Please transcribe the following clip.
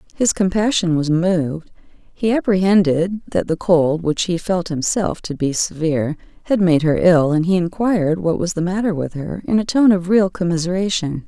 His compassion was moved. He apprehended that the cold, which he felt himself to be severe, had made her ill, and he inquired what was the matter with her, in a tone of real commiseration.